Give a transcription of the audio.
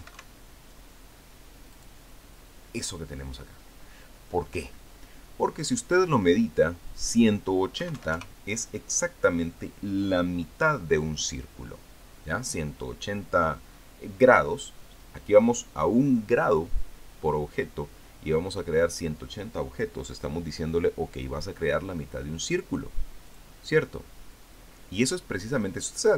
Eso que tenemos acá. ¿Por qué? Porque si usted lo medita, 180 es exactamente la mitad de un círculo. ¿Ya? 180 grados. Aquí vamos a 1 grado por objeto y vamos a crear 180 objetos. Estamos diciéndole, ok, vas a crear la mitad de un círculo, ¿cierto? Y eso es precisamente, si usted se da